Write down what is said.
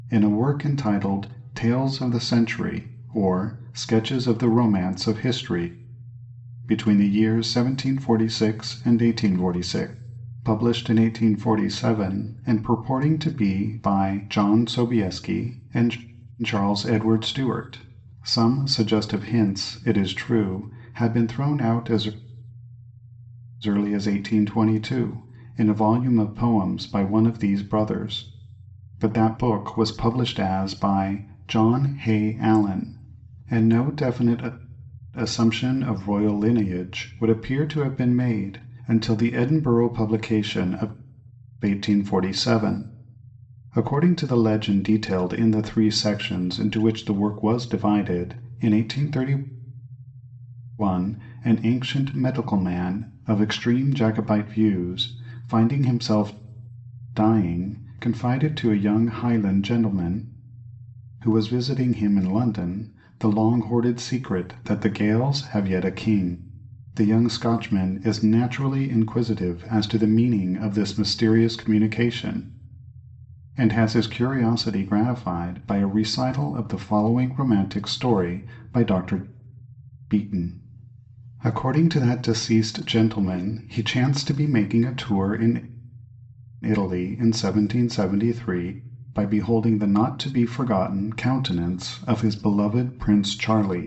in a work entitled Tales of the Century, or Sketches of the Romance of History, between the years 1746 and 1846, published in 1847, and purporting to be by John Sobieski and Charles Edward Stuart. Some suggestive hints, it is true, had been thrown out as early as 1822, in a volume of poems by one of these brothers, but that book was published as by John Hay Allen, and no definite assumption of royal lineage would appear to have been made until the Edinburgh publication of 1847. According to the legend detailed in the 3 sections into which the work was divided, in 1831 an ancient medical man of extreme Jacobite views, finding himself dying, confided to a young Highland gentleman who was visiting him in London the long-hoarded secret that the Gaels have yet a king. The young Scotchman is naturally inquisitive as to the meaning of this mysterious communication, and has his curiosity gratified by a recital of the following romantic story by Dr. Beaton. According to that deceased gentleman, he chanced to be making a tour in Italy in 1773 by beholding the not-to-be-forgotten countenance of his beloved Prince Charlie,